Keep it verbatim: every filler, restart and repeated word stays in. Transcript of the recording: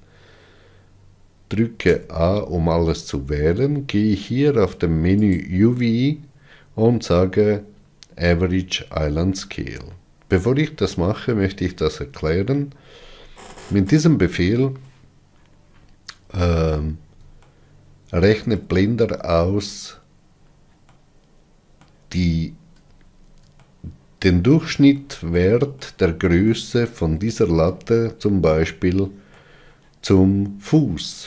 Drücke A, um alles zu wählen, gehe ich hier auf dem Menü U V und sage Average Island Scale. Bevor ich das mache, möchte ich das erklären. Mit diesem Befehl äh, rechnet Blender aus die, den Durchschnittwert der Größe von dieser Latte, zum Beispiel zum Fuß.